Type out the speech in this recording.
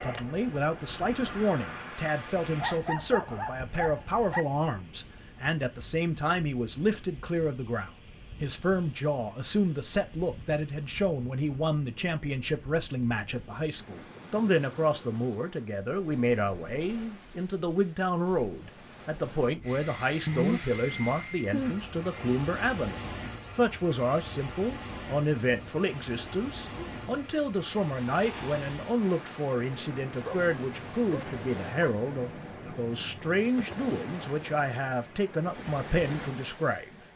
Suddenly, without the slightest warning, Tad felt himself encircled by a pair of powerful arms, and at the same time he was lifted clear of the ground. His firm jaw assumed the set look that it had shown when he won the championship wrestling match at the high school. Stumbling across the moor together, we made our way into the Wigtown Road, at the point where the high stone pillars marked the entrance to the Cloomber Avenue. Such was our simple, uneventful existence, until the summer night when an unlooked-for incident occurred which proved to be the herald of those strange doings which I have taken up my pen to describe.